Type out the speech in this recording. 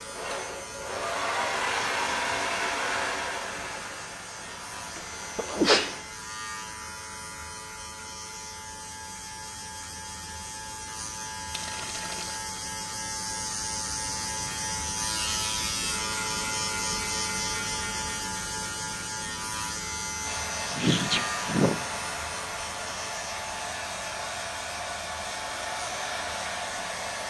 (no speech)